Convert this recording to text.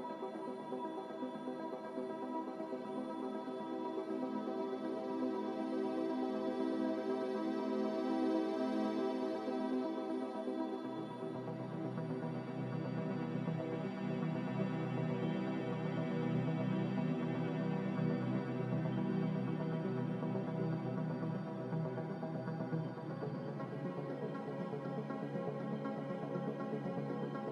(no speech)